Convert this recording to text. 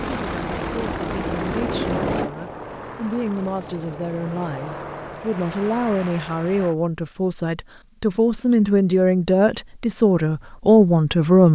Of course, the people engaged in that work, and being the masters of their own lives, would not allow any hurry or want of foresight to force them into enduring dirt, disorder, or want of room.